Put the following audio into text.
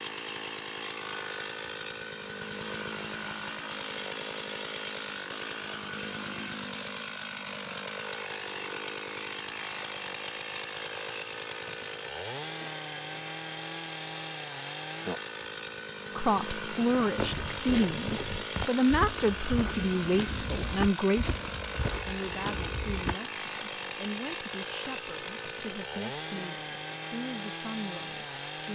Crops flourished exceedingly, but the master proved to be wasteful and ungrateful, and Rugada soon left him and went to be shepherd to his next neighbor, who was the son-in-law